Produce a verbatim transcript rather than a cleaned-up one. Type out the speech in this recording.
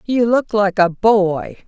You look like a boy.